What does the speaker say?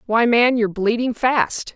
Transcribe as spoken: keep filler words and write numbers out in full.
Why, man, you're bleeding fast.